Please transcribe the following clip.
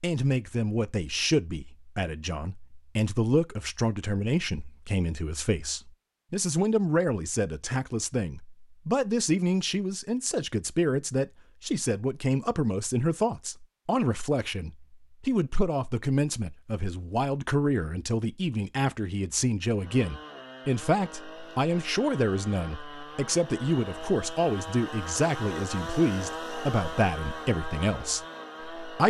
and make them what they should be," added John, and the look of strong determination came into his face. Mrs. Wyndham rarely said a tactless thing, but this evening she was in such good spirits that she said what came uppermost in her thoughts. On reflection, he would put off the commencement of his wild career until the evening after he had seen Joe again. "In fact, I am sure there is none, except that you would of course always do exactly as you pleased about that and everything else."